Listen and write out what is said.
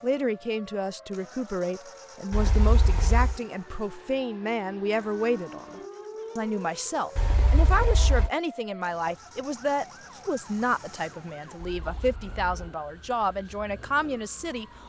Later he came to us to recuperate, and was the most exacting and profane man we ever waited on. I knew myself, and if I was sure of anything in my life, it was that he was not the type of man to leave a $50,000 job and join a communist city